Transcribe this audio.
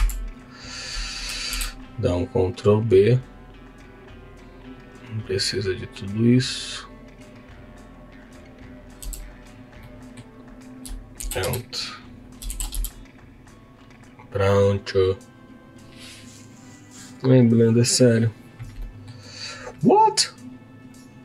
Dá um Ctrl B. Não precisa de tudo isso. Pronto. Pronto. Ai, Blender, sério. What?